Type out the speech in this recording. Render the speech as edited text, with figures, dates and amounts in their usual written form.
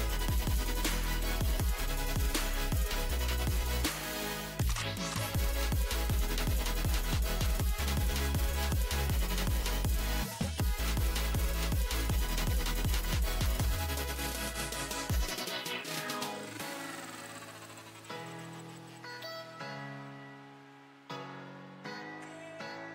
(no speech)